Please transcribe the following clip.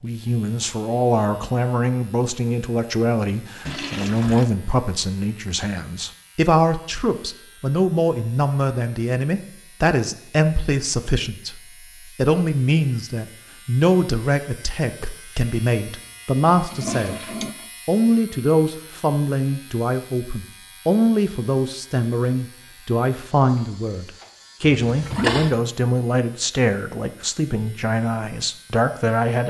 We humans, for all our clamoring, boasting intellectuality, are no more than puppets in nature's hands. If our troops were no more in number than the enemy, that is amply sufficient. It only means that no direct attack can be made. The Master said, "Only to those fumbling do I open. Only for those stammering do I find the word." Occasionally, the windows dimly lighted stared like sleeping giant eyes, dark that I had